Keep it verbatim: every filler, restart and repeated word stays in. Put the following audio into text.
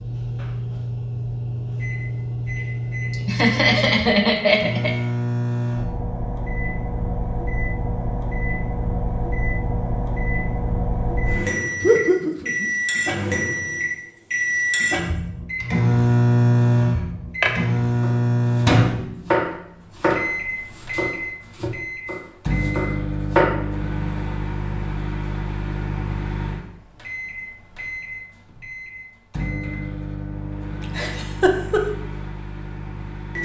(no speech)